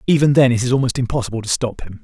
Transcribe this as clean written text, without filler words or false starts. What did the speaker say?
Even then, it is almost impossible to stop him.